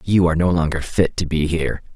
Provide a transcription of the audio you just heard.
You are no longer fit to be here.